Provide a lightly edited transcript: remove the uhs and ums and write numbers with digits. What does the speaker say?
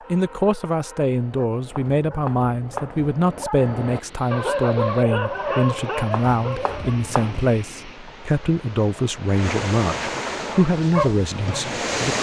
In the course of our stay indoors, we made up our minds that we would not spend the next time of storm and rain, when it should come round, in the same place. Captain Adolphus Ranger March, who had another residence